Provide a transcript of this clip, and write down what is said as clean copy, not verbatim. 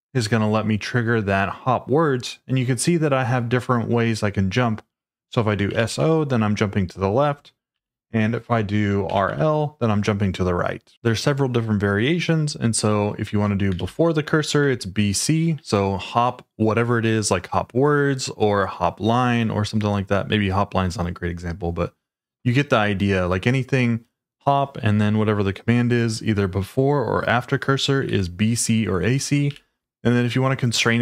is going to let me trigger that hop words. And you can see that I have different ways I can jump. So if I do SO, then I'm jumping to the left. And if I do RL, then I'm jumping to the right. There's several different variations. And so if you want to do before the cursor, it's BC. So hop, whatever it is, like hop words or hop line or something like that. Maybe hop line's not a great example, but you get the idea. Like anything hop and then whatever the command is, either before or after cursor is BC or AC. And then if you want to constrain